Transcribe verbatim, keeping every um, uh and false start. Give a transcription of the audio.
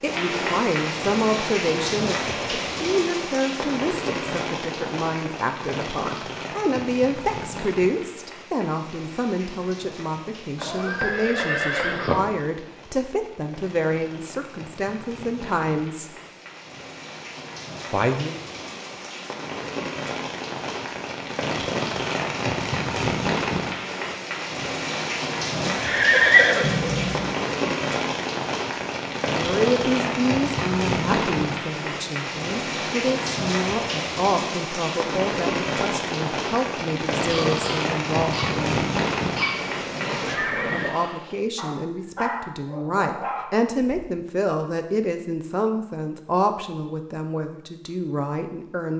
It requires some observation of the peculiar characteristics of the different minds acted upon, and of the effects produced. Then often some intelligent modification of the measures is required to fit them to varying circumstances and times. Bible? With these views on the happiness of the children, it is not at all improbable that the question of health may be seriously involved in of obligation in respect to doing right, and to make them feel that it is in some sense optional with them whether to do right and earn